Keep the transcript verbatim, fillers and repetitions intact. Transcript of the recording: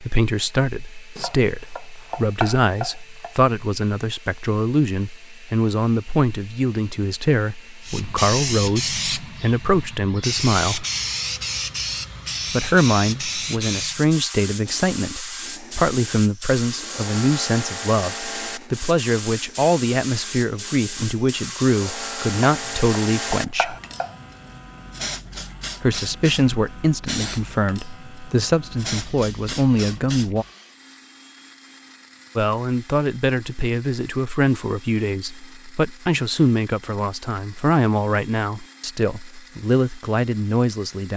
The painter started, stared, rubbed his eyes, thought it was another spectral illusion, and was on the point of yielding to his terror when Carl rose and approached him with a smile. But her mind was in a strange state of excitement, partly from the presence of a new sense of love, the pleasure of which all the atmosphere of grief into which it grew could not totally quench. Her suspicions were instantly confirmed. The substance employed was only a gummy wall. Well, and thought it better to pay a visit to a friend for a few days. But I shall soon make up for lost time, for I am all right now. Still, Lilith glided noiselessly down